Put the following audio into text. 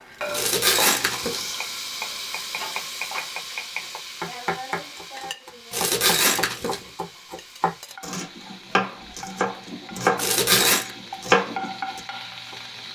(no speech)